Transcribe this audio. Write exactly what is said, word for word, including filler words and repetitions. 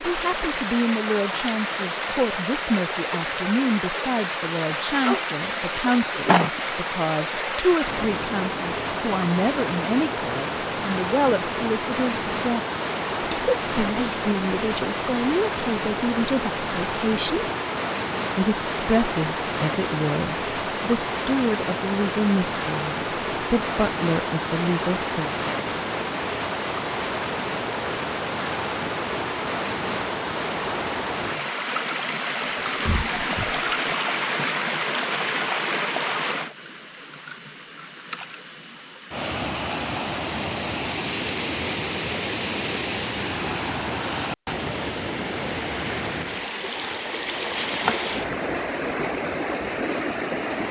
We happen to be in the Lord Chancellor's court this murky afternoon besides the Lord Chancellor, the council, the cause, two or three counsel who are never in any cause, and the well of solicitors before... Is this Grace an individual going your tables even to that location? It expresses, as it were, the steward of the legal mysteries, the butler of the legal self.